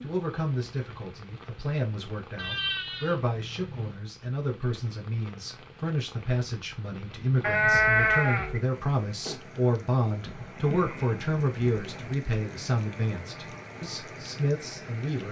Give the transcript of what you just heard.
To overcome this difficulty, a plan was worked out whereby shipowners and other persons of means furnished the passage money to emigrants in return for their promise or bond to work for a term of years to repay the sum advanced. Smiths and weavers